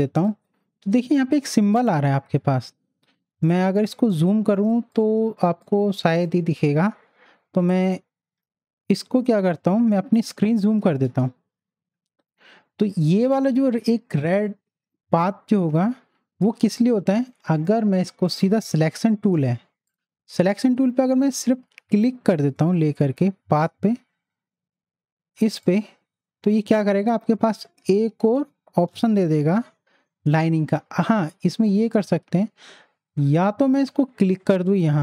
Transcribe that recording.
देता हूँ। तो देखिए यहाँ पे एक सिंबल आ रहा है आपके पास। मैं अगर इसको जूम करूँ तो आपको शायद ही दिखेगा, तो मैं इसको क्या करता हूँ, मैं अपनी स्क्रीन जूम कर देता हूँ। तो ये वाला जो एक रेड पाथ जो होगा वो किस लिए होता है, अगर मैं इसको सीधा सिलेक्शन टूल है, सिलेक्शन टूल पे अगर मैं सिर्फ क्लिक कर देता हूँ ले करके पाथ पे, इस पे, तो ये क्या करेगा, आपके पास एक और ऑप्शन दे देगा लाइनिंग का। हाँ, इसमें ये कर सकते हैं, या तो मैं इसको क्लिक कर दूँ यहाँ